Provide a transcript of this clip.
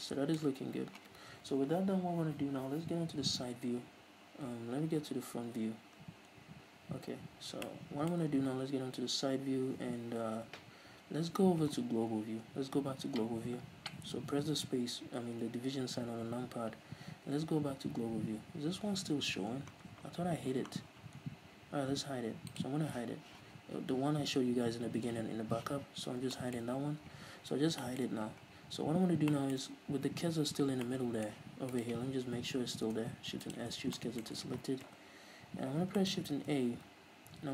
So that is looking good. So with that done, what we're going to do now, let's get into the side view. Let me get to the front view. Okay, so what I'm going to do now, let's get onto the side view, and let's go over to global view. Let's go back to global view. So press the the division sign on the numpad, and let's go back to global view. Is this one still showing? I thought I hid it. Alright, let's hide it. So I'm going to hide it. The one I showed you guys in the beginning in the backup, so I'm just hiding that one. So just hide it now. So what I'm going to do now is, with the cursor still in the middle there, over here, let me just make sure it's still there. Shift and S, choose cursor to selected. And I'm going to press Shift and A.